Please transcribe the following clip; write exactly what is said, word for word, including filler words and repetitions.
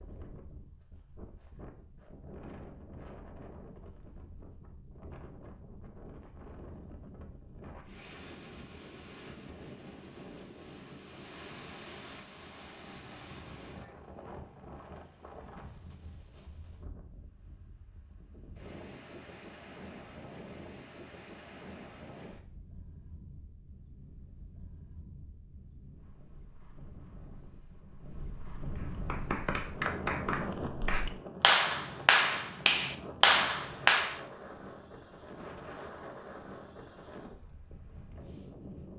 (no speech)